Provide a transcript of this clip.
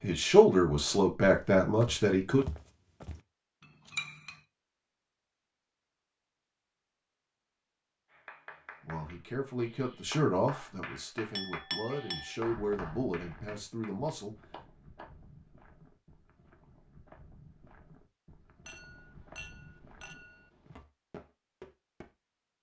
His shoulder was sloped back that much that he couldn't. While he carefully cut the shirt off that was stiffened with blood and showed where the bullet had passed through the muscle,